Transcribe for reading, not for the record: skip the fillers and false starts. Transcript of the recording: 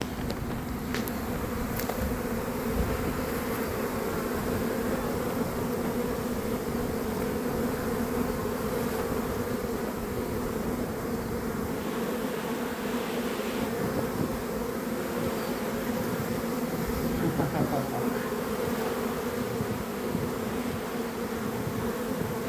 (no speech)